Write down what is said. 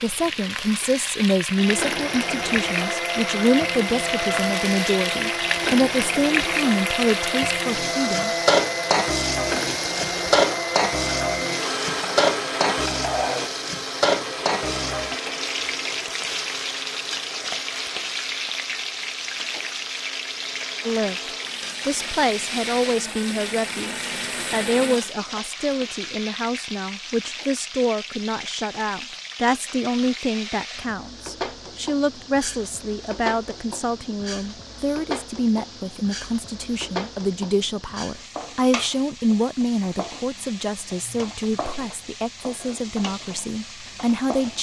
The second consists in those municipal institutions which limit the despotism of the majority, and at the same time impart a taste for freedom. Look, this place had always been her refuge, but there was a hostility in the house now which this door could not shut out. That's the only thing that counts. She looked restlessly about the consulting room. Third is to be met with in the constitution of the judicial power. I have shown in what manner the courts of justice serve to repress the excesses of democracy, and how they